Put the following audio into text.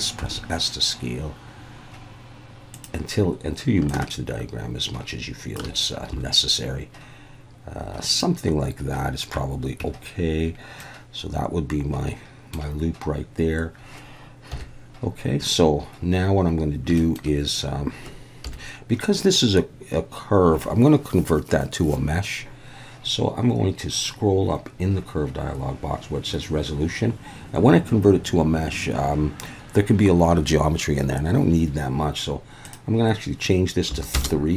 press S to scale until you match the diagram as much as you feel it's necessary. Something like that is probably okay. So that would be my loop right there. Okay, so now what I'm going to do is, because this is a curve, I'm going to convert that to a mesh. So I'm going to scroll up in the curve dialog box where it says resolution. And when I convert it to a mesh, there could be a lot of geometry in there, and I don't need that much. So I'm going to actually change this to 3.